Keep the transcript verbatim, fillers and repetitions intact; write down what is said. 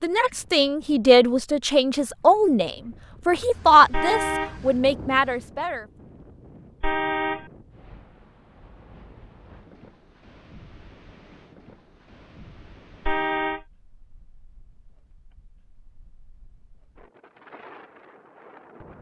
The next thing he did was to change his own name, for he thought this would make matters better.